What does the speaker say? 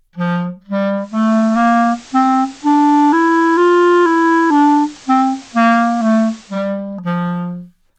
(no speech)